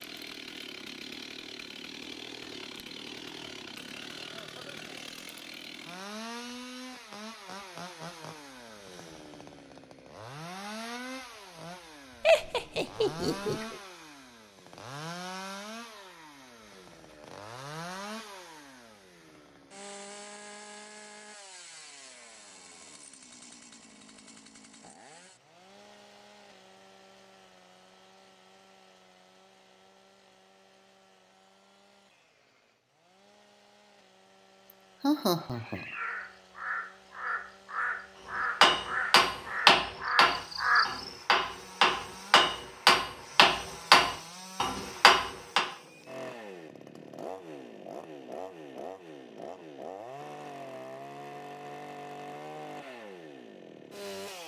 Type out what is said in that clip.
(no speech)